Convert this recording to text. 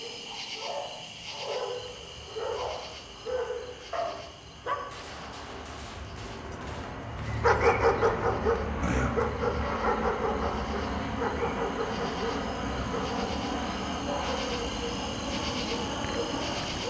(no speech)